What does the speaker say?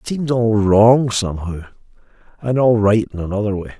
Seems all wrong somehow, and all right in another way.